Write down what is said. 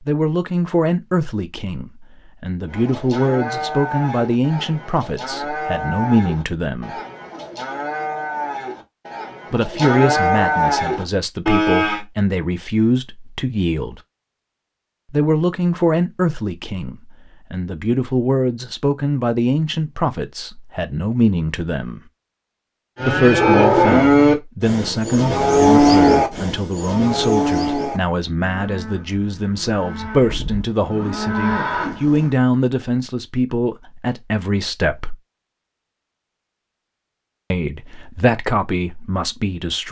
They were looking for an earthly king, and the beautiful words spoken by the ancient prophets had no meaning to them. But a furious madness had possessed the people, and they refused to yield. They were looking for an earthly king, and the beautiful words spoken by the ancient prophets had no meaning to them. The first wall fell, then the second and the third, until the Roman soldiers, now as mad as the Jews themselves, burst into the holy city, hewing down the defenseless people at every step. That copy must be destroyed.